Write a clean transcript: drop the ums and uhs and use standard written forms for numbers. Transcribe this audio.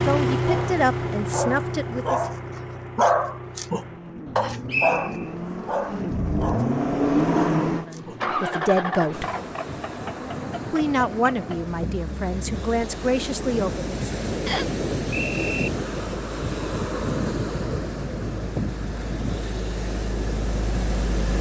So he picked it up and snuffed it with his... with the dead goat. Probably not one of you, my dear friends, who glance graciously over this.